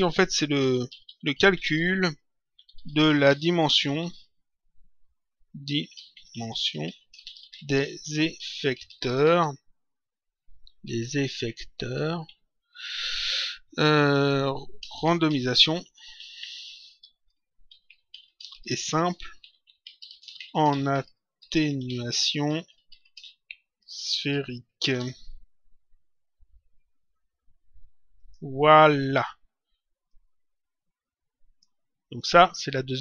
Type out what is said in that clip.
En fait, c'est le calcul de la dimension des effecteurs. Randomisation est simple en atténuation sphérique. Voilà. Donc ça, c'est la deuxième.